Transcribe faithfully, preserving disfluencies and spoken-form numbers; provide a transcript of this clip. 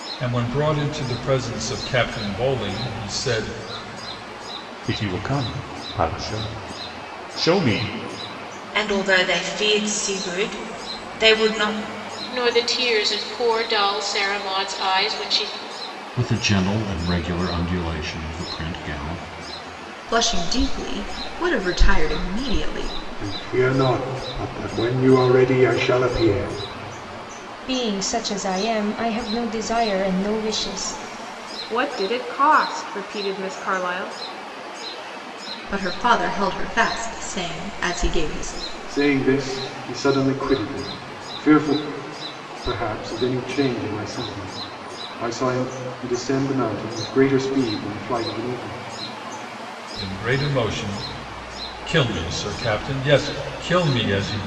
And when brought into the presence of Captain Bowling, he said, "If you will come, I will show you. Show me." And although they feared Sigurd, they would not, nor the tears in poor dull Sarah Maud's eyes when she, with a gentle and regular undulation of the print gown, blushing deeply, would have retired immediately. "And fear not, but that when you are ready I shall appear. Being such as I am, I have no desire and no wishes." "What did it cost?" repeated Miss Carlyle. But her father held her fast, saying, as he gave his... Saying this, he suddenly quitted me, fearful, perhaps, of any change in my sentiments. I saw him descend the mountain with greater speed than the flight of an eagle. In great emotion, "Kill me, Sir Captain, yes, kill me as you